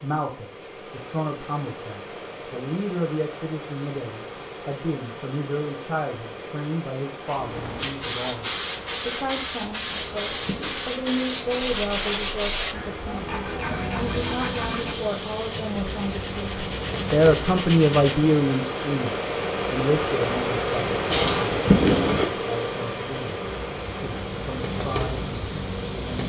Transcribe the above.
Malchus, the son of Hamilcar, the leader of the expedition in the desert, had been from his early childhood trained by his father in the use of arms. Besides training, of course, for they knew very well they deserved to keep appearances, and it was not long before all of them were trying to speak. There a company of Iberian slings enlisted among the Spartans, as from the tribes